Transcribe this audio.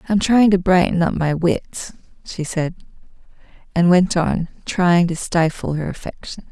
"I'm trying to brighten up my wits," she said, and went on, trying to stifle her affection.